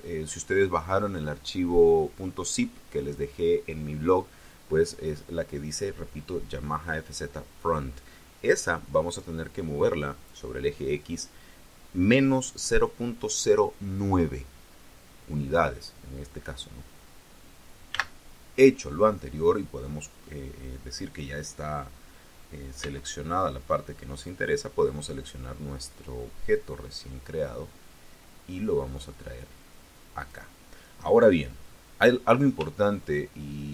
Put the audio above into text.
Si ustedes bajaron el archivo .zip que les dejé en mi blog, pues es la que dice, repito, Yamaha FZ Front. Esa vamos a tener que moverla sobre el eje X menos 0.09 unidades en este caso, ¿no? Hecho lo anterior, y podemos decir que ya está seleccionada la parte que nos interesa, podemos seleccionar nuestro objeto recién creado y lo vamos a traer acá. Ahora bien, hay algo importante y